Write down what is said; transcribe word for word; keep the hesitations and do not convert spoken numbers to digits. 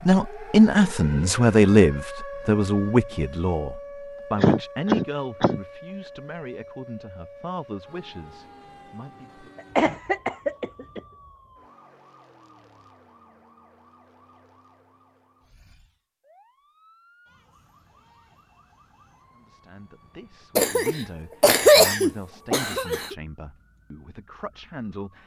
Now, in Athens, where they lived, there was a wicked law, by which any girl who refused to marry according to her father's wishes might be... understand that this was a window with Elstainder's chamber, with a crutch handle